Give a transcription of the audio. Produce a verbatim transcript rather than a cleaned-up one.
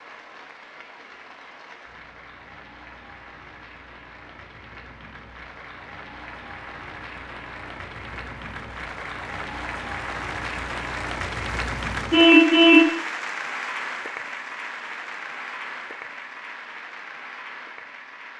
(no speech)